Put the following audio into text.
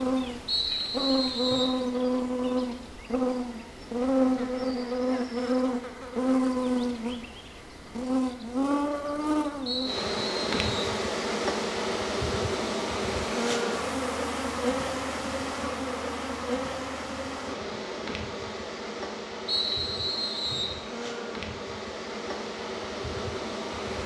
(no speech)